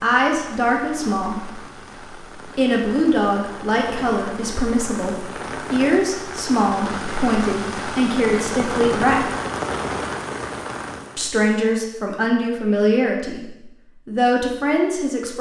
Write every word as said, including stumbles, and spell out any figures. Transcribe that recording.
Eyes dark and small. In a blue dog, light color is permissible. Ears small, pointed, and carried stiffly erect. Strangers from undue familiarity, though to friends his expression